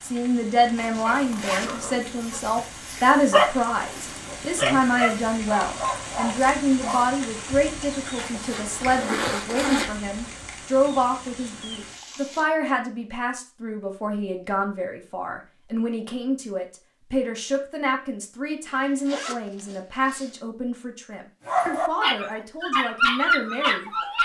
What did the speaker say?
Seeing the dead man lying there, he said to himself, "That is a prize. This time I have done well," and dragging the body with great difficulty to the sled which was waiting for him, drove off with his booty. The fire had to be passed through before he had gone very far, and when he came to it, Peter shook the napkins 3 times in the flames, and a passage opened for Trim. "Father, I told you I could never marry."